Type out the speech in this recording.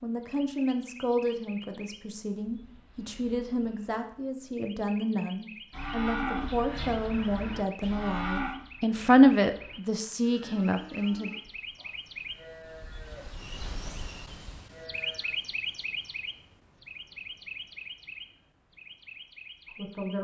When the countryman scolded him for this proceeding, he treated him exactly as he had done the nun, and left the poor fellow more dead than alive. In front of it the sea came up into with the little